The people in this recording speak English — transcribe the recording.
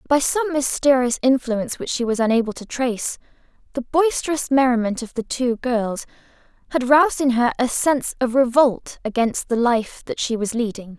By some mysterious influence which she was unable to trace, the boisterous merriment of the two girls had roused in her a sense of revolt against the life that she was leading.